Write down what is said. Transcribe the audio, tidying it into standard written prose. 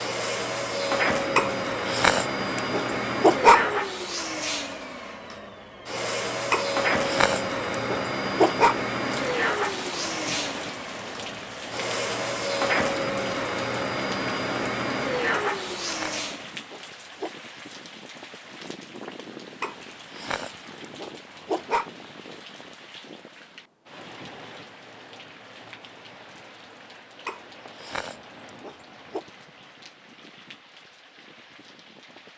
(no speech)